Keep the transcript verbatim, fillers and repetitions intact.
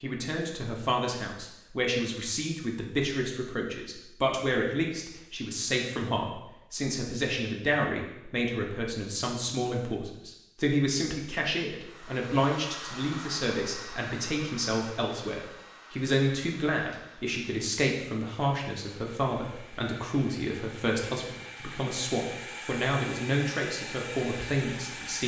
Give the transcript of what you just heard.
he returned to her father's house, where she was received with the bitterest reproaches, but where at least she was safe from harm, since her possession of a dowry made her a person of some small importance. So he was simply cashiered and obliged to leave the service and betake himself elsewhere. He was only too glad if she could escape from the harshness of her father and the cruelty of her first husband, to become a swan, for now there was no trace of her former plainness to be seen.